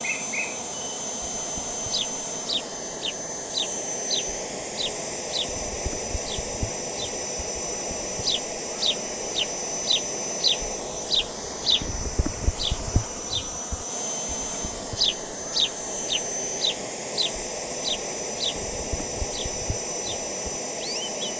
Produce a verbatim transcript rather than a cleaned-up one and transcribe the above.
(no speech)